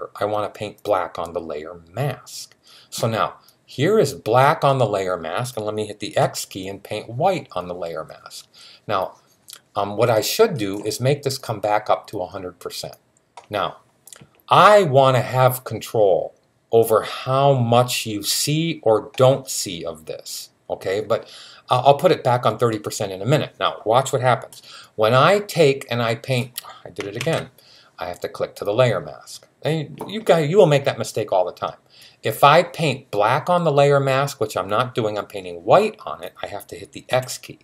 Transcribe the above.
I want to paint black on the layer mask. So now, here is black on the layer mask, and let me hit the X key and paint white on the layer mask. Now, what I should do is make this come back up to 100%. Now, I want to have control over how much you see or don't see of this, okay? But I'll put it back on 30% in a minute. Now, watch what happens. When I take and I paint, I did it again. I have to click to the layer mask. And you will make that mistake all the time. If I paint black on the layer mask, which I'm not doing, I'm painting white on it, I have to hit the X key.